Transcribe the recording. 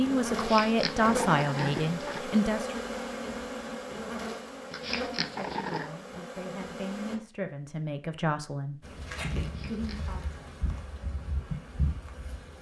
Jane was a quiet, docile maiden, industrious, as they had vainly striven to make of Jocelyn.